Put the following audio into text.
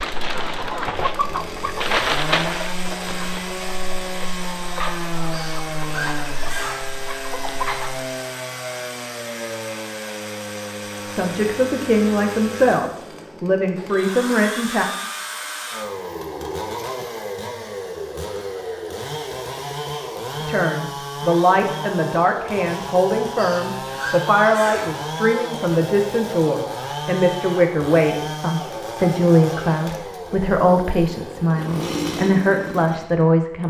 Subjects of the king like themselves, living free from rent and tax. Turn, the light and the dark hand holding firm, the firelight was streaming from the distant door, and Mr. Wicker waited. "Oh," said Julia Cloud, with her old patient smile, and the hurt flush that always